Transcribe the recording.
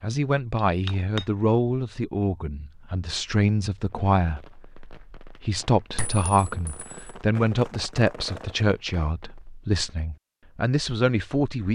As he went by, he heard the roll of the organ and the strains of the choir. He stopped to hearken, then went up the steps of the churchyard, listening. And this was only 40 weeks